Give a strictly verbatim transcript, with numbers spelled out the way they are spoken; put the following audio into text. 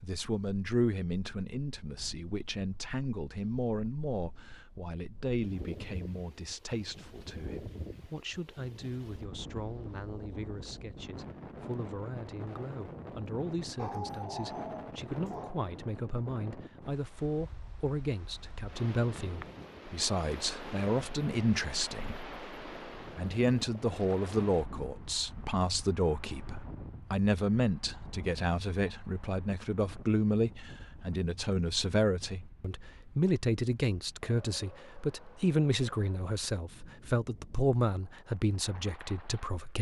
This woman drew him into an intimacy which entangled him more and more, while it daily became more distasteful to him. What should I do with your strong, manly, vigorous sketches, full of variety and glow? Under all these circumstances, she could not quite make up her mind either for or against Captain Belfield. Besides, they are often interesting. And he entered the hall of the law courts, past the doorkeeper. "I never meant to get out of it," replied Nekhludoff gloomily, and in a tone of severity. And militated against courtesy, but even Missus Greenlow herself felt that the poor man had been subjected to provocation.